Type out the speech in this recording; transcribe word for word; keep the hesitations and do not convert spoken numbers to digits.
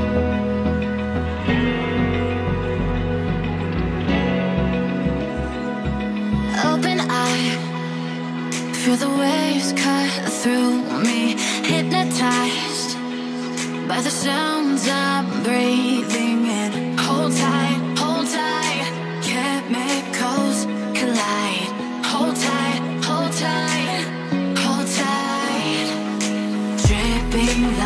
Feel the waves cut through me, hypnotized by the sounds I'm breathing in. Hold tight, hold tight, chemicals collide. Hold tight, hold tight, hold tight, dripping